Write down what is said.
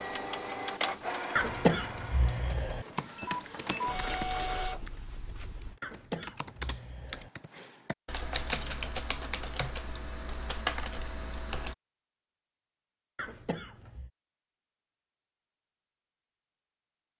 (no speech)